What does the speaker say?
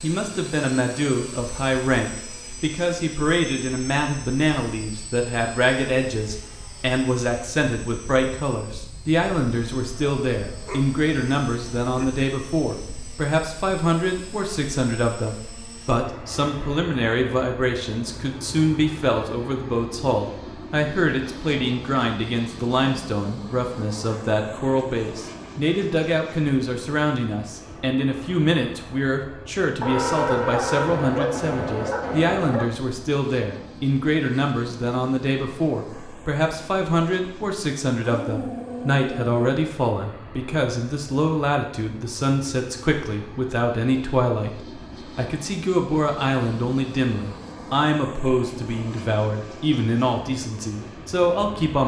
He must have been a Madhu of high rank, because he paraded in a mat of banana leaves that had ragged edges and was accented with bright colors. The islanders were still there, in greater numbers than on the day before, perhaps 500 or 600 of them. But some preliminary vibrations could soon be felt over the boat's hull. I heard its plating grind against the limestone roughness of that coral base. Native dugout canoes are surrounding us, and in a few minutes we are sure to be assaulted by several hundred savages. The islanders were still there, in greater numbers than on the day before, perhaps 500 or 600 of them. Night had already fallen, because in this low latitude the sun sets quickly, without any twilight. I could see Gueboroa Island only dimly. I'm opposed to being devoured, even in all decency, so I'll keep on